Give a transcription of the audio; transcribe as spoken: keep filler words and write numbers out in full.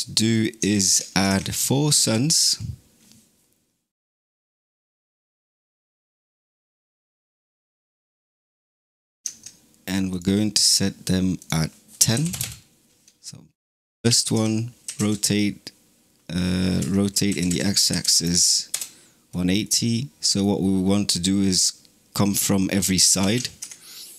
to do is add four suns. And we're going to set them at ten. So first one, rotate, uh, rotate in the x-axis one eighty. So what we want to do is come from every side.